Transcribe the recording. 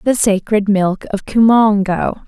The sacred milk of Kumongo.